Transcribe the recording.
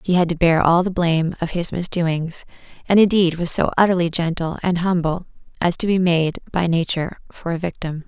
He had to bear all the blame of his misdoings, and indeed was so utterly gentle and humble as to be made by nature for a victim.